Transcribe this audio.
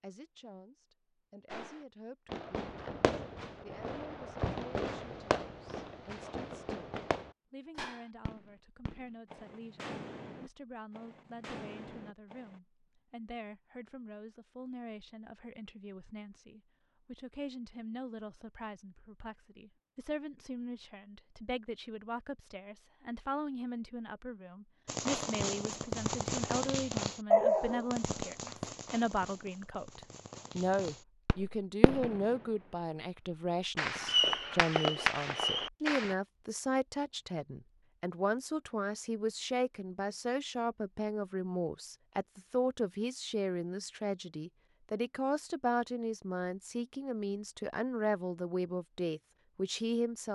As it chanced, and as he had hoped to be, the animal was suddenly shooting loose, and stood still. Leaving her and Oliver to compare notes at leisure, Mr. Brownlow led the way into another room, and there heard from Rose the full narration of her interview with Nancy, which occasioned him no little surprise and perplexity. The servant soon returned, to beg that she would walk upstairs, and following him into an upper room, Miss Maylie was presented to an elderly gentleman of benevolent appearance, in a bottle green coat. No, you can do her no good by an act of rashness, John Roos answered. Oddly enough, the sight touched Haddon, and once or twice he was shaken by so sharp a pang of remorse at the thought of his share in this tragedy that he cast about in his mind, seeking a means to unravel the web of death which he himself